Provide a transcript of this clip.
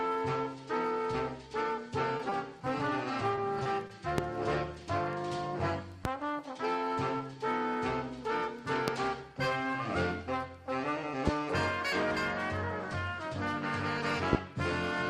(no speech)